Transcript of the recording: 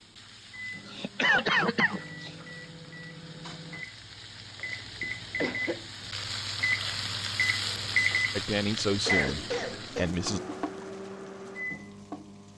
I can't eat so soon. And Mrs.